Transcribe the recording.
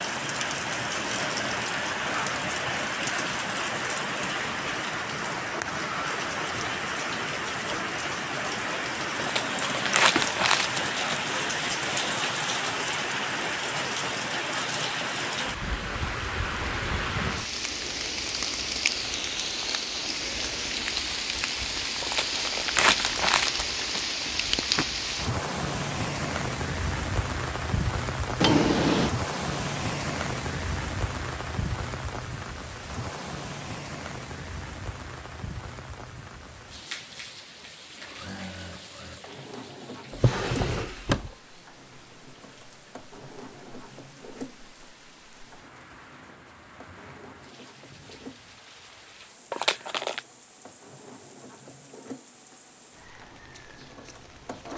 (no speech)